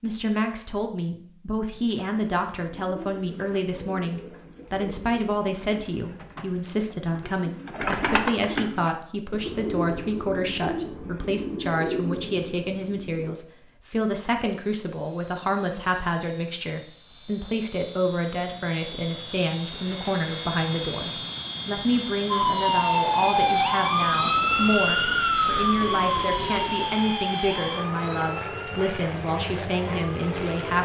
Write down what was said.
Mr. Max told me, both he and the doctor telephoned me early this morning, that in spite of all they said to you, you insisted on coming. As quickly as he thought, he pushed the door 3/4 shut, replaced the jars from which he had taken his materials, filled a second crucible with a harmless haphazard mixture, and placed it over a dead furnace in a stand in the corner behind the door. Let me bring with an avowal all that you have now, more, for in your life there can't be anything bigger than my love. Listened while she sang him into a half